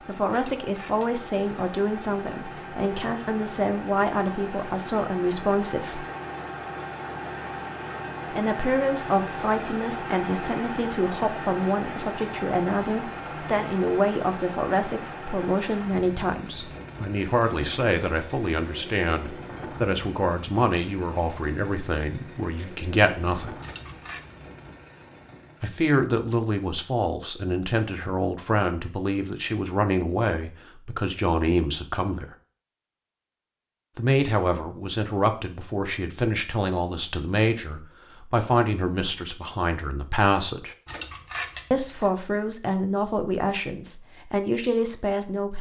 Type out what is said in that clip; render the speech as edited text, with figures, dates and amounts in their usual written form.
The thoracic is always saying or doing something and can't understand why other people are so unresponsive. An appearance of flightiness and his tendency to hop from one subject to another stand in the way of the thoracic's promotion many times. I need hardly say that I fully understand that as regards money you are offering everything where you can get nothing. I feared that Lily was false and intended her old friend to believe that she was running away because John Eames had come there. The maid, however, was interrupted before she had finished telling all this to the Major by finding her mistress behind her in the passage. Lives for thrills and novel reactions, and usually spares no